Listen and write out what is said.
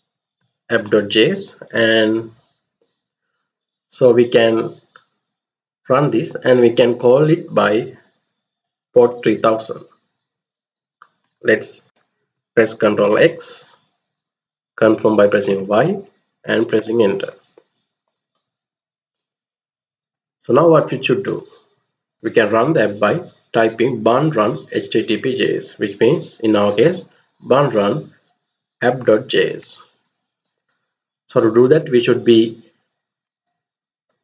app.js, and so we can run this and we can call it by port 3000. Let's press Ctrl X, confirm by pressing Y and pressing enter. So now what we should do, we can run the app by typing bun run http.js, which means in our case bun run app.js. So to do that, we should be